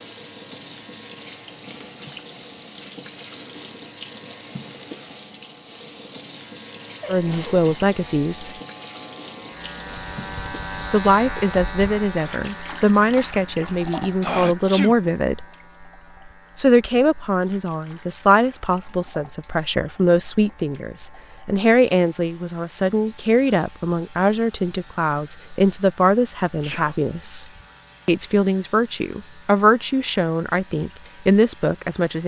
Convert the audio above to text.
In his will of legacies. The life is as vivid as ever. The minor sketches may be even called a little more vivid. So there came upon his arm the slightest possible sense of pressure from those sweet fingers, and Harry Annesley was on a sudden carried up among azure-tinted clouds into the farthest heaven of happiness. Kate Fielding's virtue, a virtue shown, I think, in this book as much as